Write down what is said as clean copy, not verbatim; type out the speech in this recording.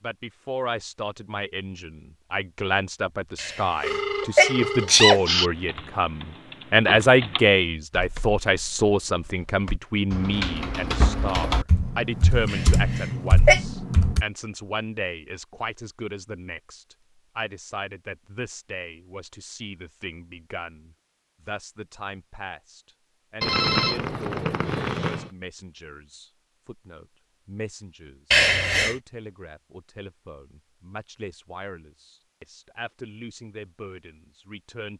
But before I started my engine, I glanced up at the sky to see if the dawn were yet come. And as I gazed, I thought I saw something come between me and a star. I determined to act at once. And since one day is quite as good as the next, I decided that this day was to see the thing begun. Thus the time passed, and it appeared dawn, first messengers. Footnote. Messengers. No telegraph or telephone, much less wireless. After loosing their burdens, returned